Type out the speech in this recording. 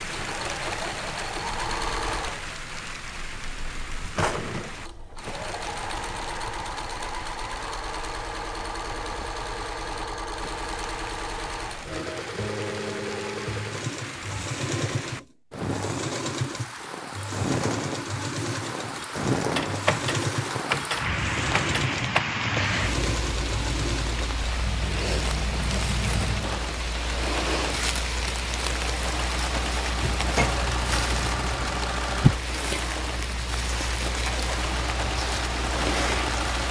(no speech)